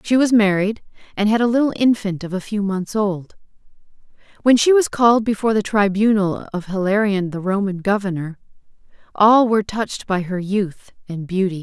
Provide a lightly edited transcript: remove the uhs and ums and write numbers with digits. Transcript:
She was married and had a little infant of a few months old. When she was called before the tribunal of Hilarion the Roman governor, all were touched by her youth and beauty.